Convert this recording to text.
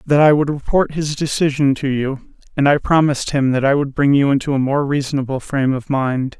that I would report his decision to you, and I promised him that I would bring you into a more reasonable frame of mind.